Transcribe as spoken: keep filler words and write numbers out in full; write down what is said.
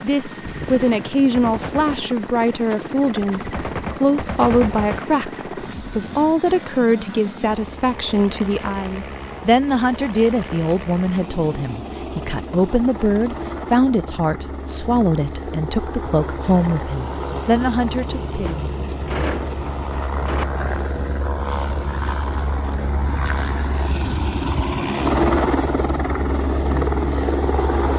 this with an occasional flash of brighter effulgence, close followed by a crack, was all that occurred to give satisfaction to the eye. Then the hunter did as the old woman had told him. He cut open the bird, found its heart, swallowed it, and took the cloak home with him. Then the hunter took pity.